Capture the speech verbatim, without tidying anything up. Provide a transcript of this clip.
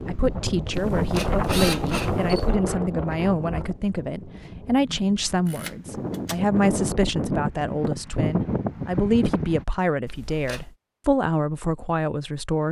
I put teacher where he put lady, and I put in something of my own when I could think of it, and I changed some words. I have my suspicions about that oldest twin. I believe he'd be a pirate if he dared. Full hour before quiet was restored,